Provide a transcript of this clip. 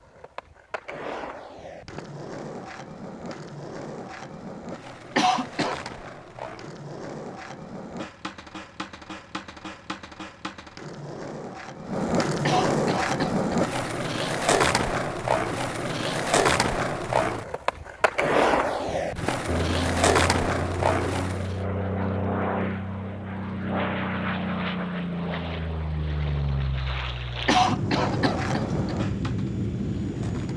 (no speech)